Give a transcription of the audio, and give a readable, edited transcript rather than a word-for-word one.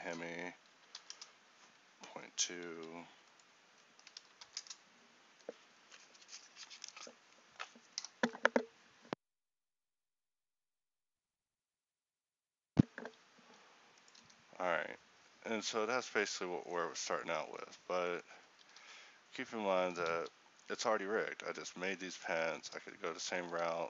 Hemi 0.2. Alright, and so that's basically where we're starting out with, but keep in mind that it's already rigged. I just made these pins. I could go the same route